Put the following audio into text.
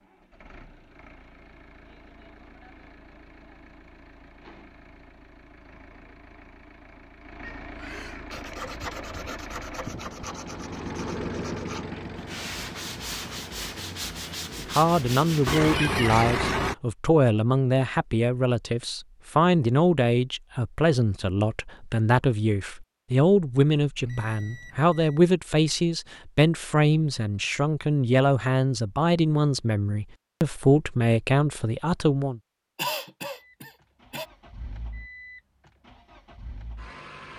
Hard and unrewarded lives of toil among their happier relatives find in old age a pleasanter lot than that of youth. The old women of Japan, how their withered faces, bent frames, and shrunken yellow hands abide in one's memory. The fault may account for the utter want